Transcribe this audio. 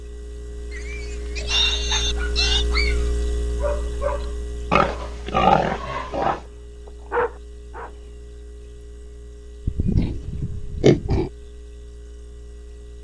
(no speech)